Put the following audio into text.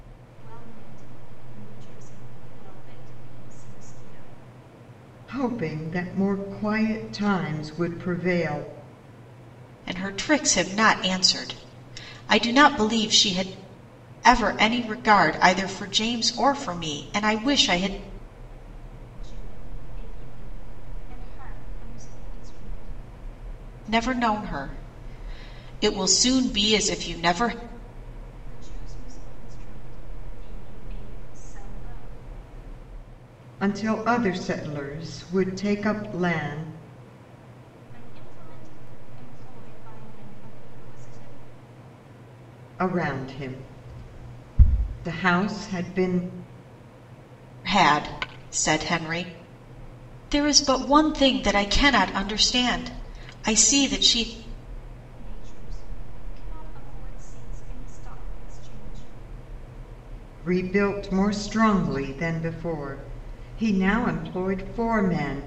hoping that more quiet times would prevail. And her tricks have not answered. I do not believe she had ever any regard either for James or for me, and I wish I had. Never known her. It will soon be as if you never. Until other settlers would take up land around him. The house had been. Said Henry. There is but one thing that I cannot understand. I see that she. Rebuilt more strongly than before. He now employed 4 men